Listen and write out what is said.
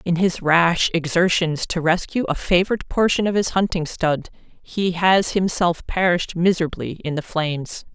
In his rash exertions to rescue a favourite portion of his hunting stud, he has himself perished miserably in the flames.